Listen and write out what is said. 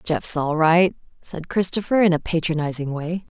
"Jeff's all right," said Christopher in a patronizing way.